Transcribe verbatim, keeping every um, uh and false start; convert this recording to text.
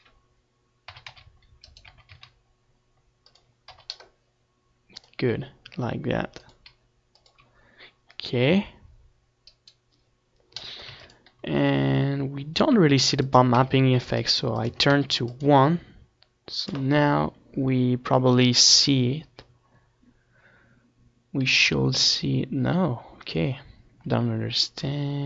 Good, like that. Okay. And we don't really see the bump mapping effect, so I turn to one. So now we probably see it. We should see it now. Okay, don't understand.